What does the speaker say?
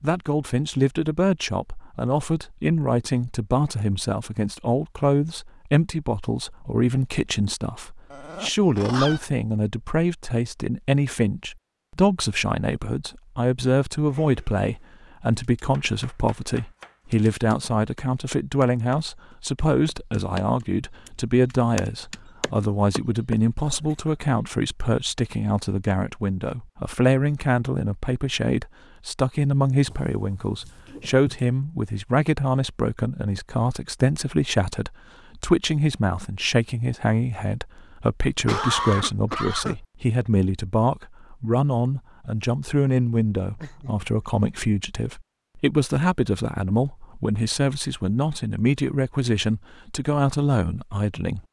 That goldfinch lived at a bird shop and offered, in writing, to barter himself against old clothes, empty bottles, or even kitchen stuff. Surely a low thing and a depraved taste in any finch. Dogs of shy neighbourhoods I observed to avoid play, and to be conscious of poverty. He lived outside a counterfeit dwelling house, supposed, as I argued, to be a dyer's. Otherwise it would have been impossible to account for his perch sticking out of the garret window. A flaring candle in a paper shade, stuck in among his periwinkles, showed him, with his ragged harness broken and his cart extensively shattered, twitching his mouth and shaking his hanging head, a picture of disgrace and obduracy. He had merely to bark, run on, and jump through an inn window after a comic fugitive. It was the habit of that animal, when his services were not in immediate requisition, to go out alone, idling.